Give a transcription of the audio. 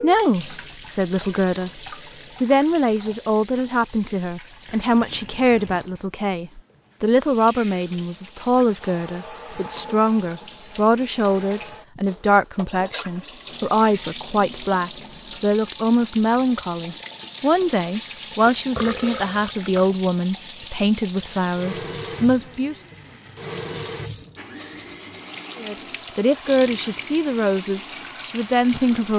"No," said little Gerda, who then related all that had happened to her, and how much she cared about little Kay. The little robber maiden was as tall as Gerda, but stronger, broader shouldered, and of dark complexion. Her eyes were quite black, so they looked almost melancholy. One day, while she was looking at the hat of the old woman, painted with flowers, the most beautiful, that if Gerda should see the roses, she would then think of her